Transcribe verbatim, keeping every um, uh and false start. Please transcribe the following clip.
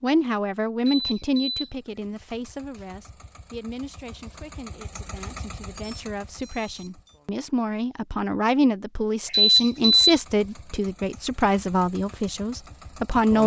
When, however, women continued to picket in the face of arrest, the administration quickened its advance into the venture of suppression. Miss Morey, upon arriving at the police station, insisted, to the great surprise of all the officials, upon no